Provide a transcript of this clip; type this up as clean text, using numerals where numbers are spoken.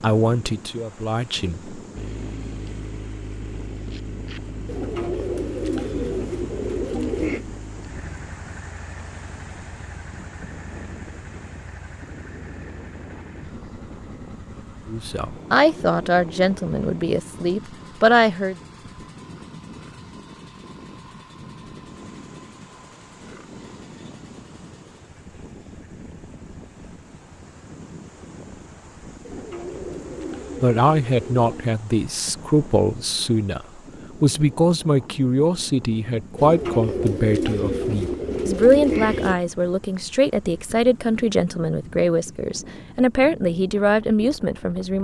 I wanted to oblige him. So. I thought our gentleman would be asleep, but I heard... But I had not had these scruples sooner, was because my curiosity had quite got the better of me. His brilliant black eyes were looking straight at the excited country gentleman with grey whiskers, and apparently he derived amusement from his remarks.